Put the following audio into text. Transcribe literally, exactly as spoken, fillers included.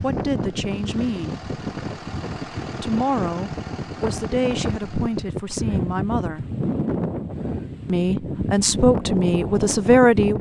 What did the change mean? Tomorrow was the day she had appointed for seeing my mother. Me and spoke to me with a severity